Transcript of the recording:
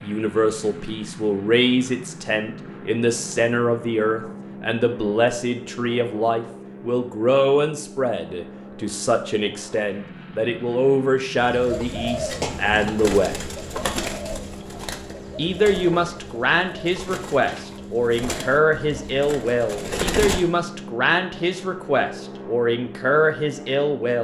Universal peace will raise its tent in the center of the earth, and the blessed tree of life will grow and spread to such an extent that it will overshadow the east and the west. Either you must grant his request or incur his ill will. Either you must grant his request or incur his ill will.